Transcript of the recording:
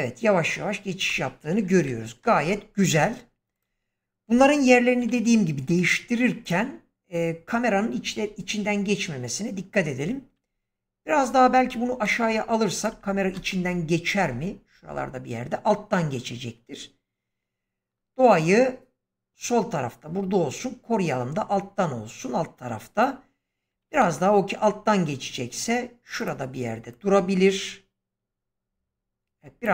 Evet, yavaş yavaş geçiş yaptığını görüyoruz. Gayet güzel. Bunların yerlerini dediğim gibi değiştirirken kameranın içinden geçmemesine dikkat edelim. Biraz daha belki bunu aşağıya alırsak kamera içinden geçer mi? Şuralarda bir yerde alttan geçecektir. Doğayı sol tarafta burada olsun. Koruyalım da alttan olsun, alt tarafta. Biraz daha o ki alttan geçecekse şurada bir yerde durabilir. Evet, biraz